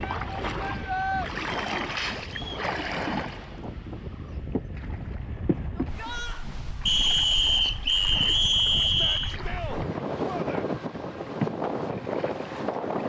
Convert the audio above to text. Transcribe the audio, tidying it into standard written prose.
(no speech)